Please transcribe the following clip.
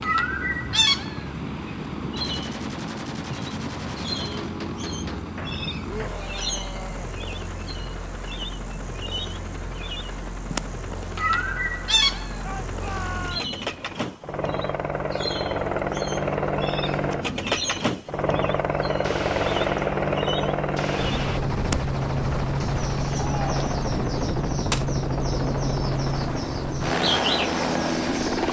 (no speech)